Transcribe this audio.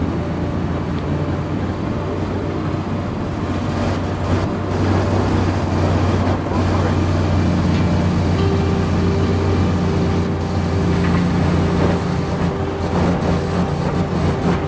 (no speech)